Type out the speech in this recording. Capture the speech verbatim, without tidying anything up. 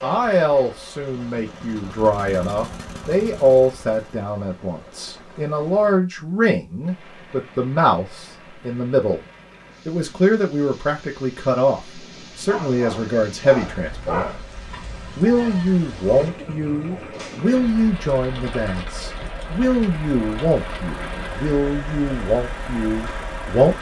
I'll soon make you dry enough. They all sat down at once, in a large ring, with the mouse in the middle. It was clear that we were practically cut off, certainly as regards heavy transport. Will you, won't you? Will you join the dance? Will you, won't you? Will you, won't you? Won't